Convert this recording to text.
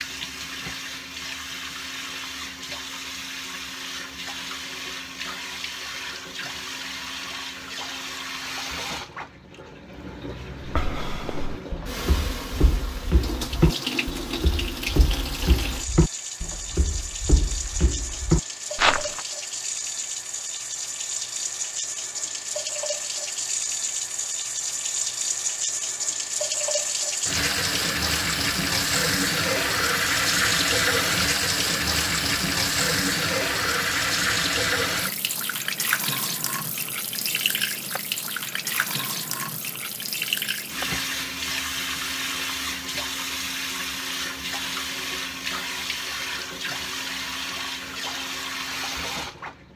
(no speech)